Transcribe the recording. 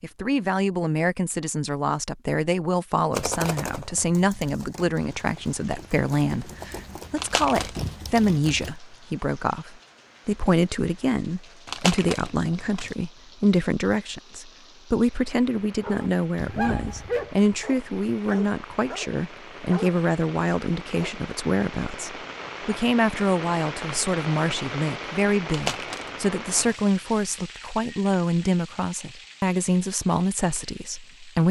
If 3 valuable American citizens are lost up there, they will follow somehow, to say nothing of the glittering attractions of that fair land. Let's call it Feminesia, he broke off. They pointed to it again, and to the outlying country, in different directions. But we pretended we did not know where it was, and in truth we were not quite sure, and gave a rather wild indication of its whereabouts. We came after a while to a sort of marshy lake, very big, so that the circling forest looked quite low and dim across it. Magazines of small necessities,